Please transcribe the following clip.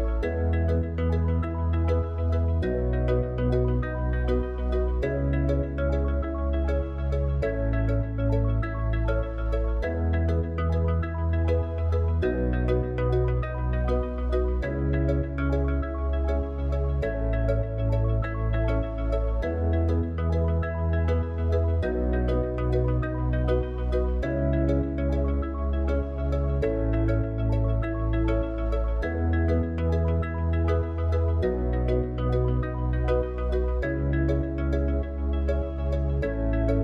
(no speech)